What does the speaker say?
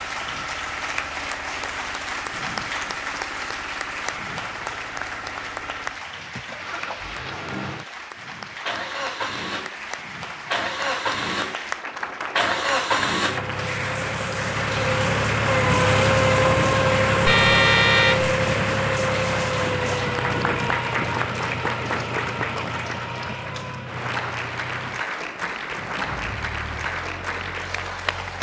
(no speech)